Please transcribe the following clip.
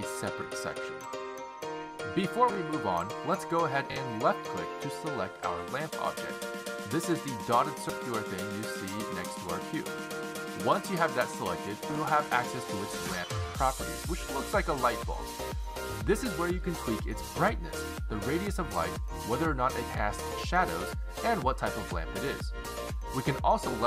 a separate section. Before we move on, let's go ahead and left click to select our lamp object. This is the dotted circular thing you see next to our cube. Once you have that selected, you'll have access to its lamp properties, which looks like a light bulb. This is where you can tweak its brightness, the radius of light, whether or not it casts shadows, and what type of lamp it is. We can also